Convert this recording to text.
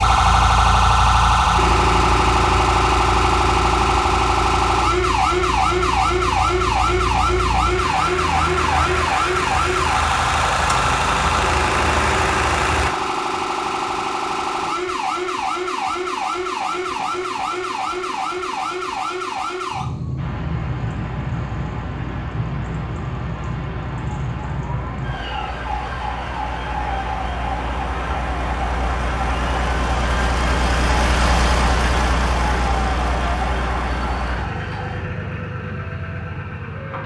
(no speech)